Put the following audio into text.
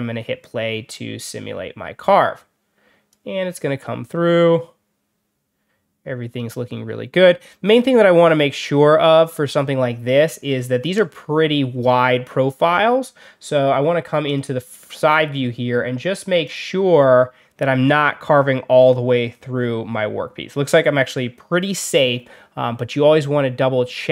I'm going to hit play to simulate my carve. And it's going to come through. Everything's looking really good. Main thing that I want to make sure of for something like this is that these are pretty wide profiles. So I want to come into the side view here and just make sure that I'm not carving all the way through my workpiece. Looks like I'm actually pretty safe, but you always want to double check